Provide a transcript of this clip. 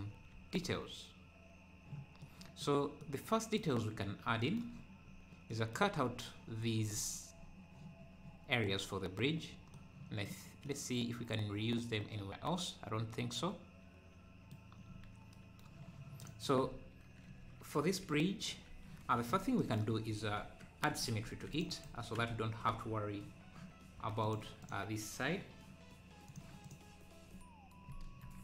details. So the first details we can add in is cut out these areas for the bridge, and let's see if we can reuse them anywhere else. I don't think so. So for this bridge, the first thing we can do is add symmetry to it, so that we don't have to worry about this side.